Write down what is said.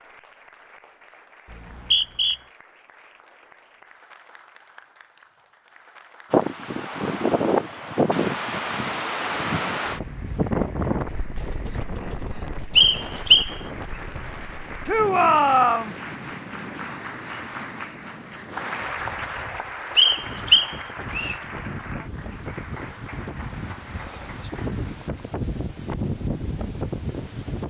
(no speech)